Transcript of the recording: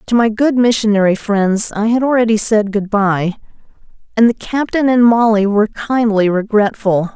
To my good missionary friends, I had already said goodbye, and the captain and Molly were kindly regretful.